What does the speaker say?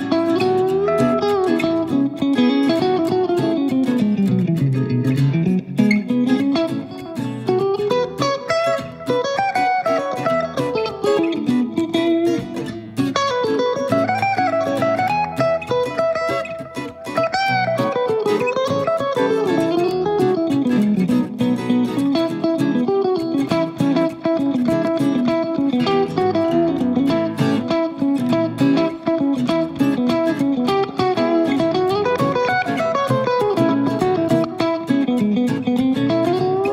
(no speech)